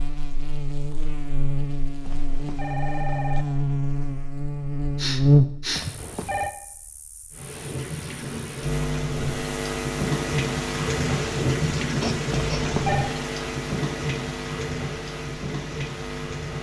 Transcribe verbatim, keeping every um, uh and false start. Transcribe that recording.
(no speech)